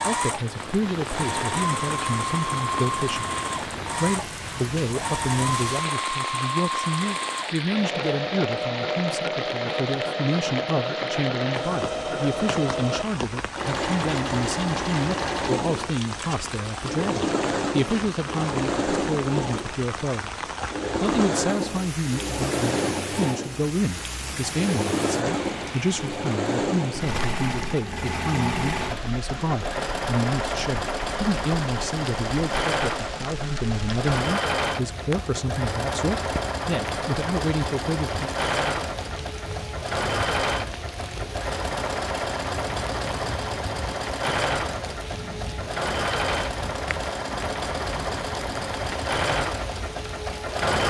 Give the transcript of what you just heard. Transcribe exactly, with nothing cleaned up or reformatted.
Outlook has a cool little place where he and Gretchen will sometimes go fishing. Right away, up in one of the wildest parts of the Yorkshire Moor, they've managed to get an order from the Home Secretary for the exhumation of Chamberlain's body. The officials in charge of it have come down in the same train with it. We're all staying across there at the Dragon. The officials have gone to explore arrangements with your authorities. Nothing would satisfy him about who should go in. His family, I would say, would just require that he himself would be repaid for the time he had in this abroad, and he needs to show. Didn't Aylmer say that a real clerk would comply him to make another man, his clerk or something of that sort? Then, without waiting for further